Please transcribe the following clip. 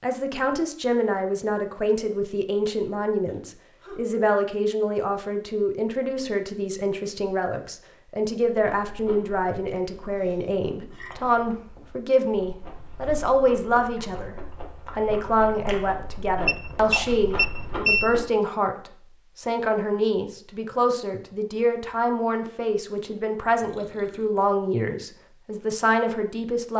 As the Countess Gemini was not acquainted with the ancient monuments, Isabel occasionally offered to introduce her to these interesting relics and to give their afternoon drive an antiquarian aim. "Tom, forgive me. Let us always love each other." And they clung and wept together, while she, with a bursting heart, sank on her knees to be closer to the dear time-worn face which had been present with her through long years, as the sign of her deepest